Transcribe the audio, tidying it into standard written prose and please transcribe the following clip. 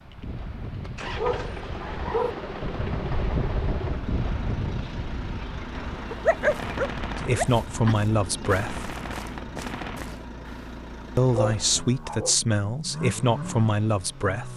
If not from my love's breath. Still thy sweet that smells, if not from my love's breath.